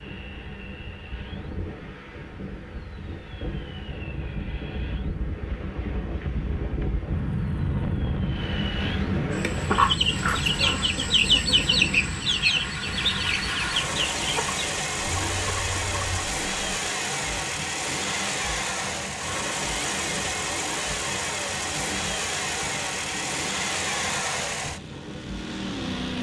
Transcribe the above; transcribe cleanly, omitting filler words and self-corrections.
(no speech)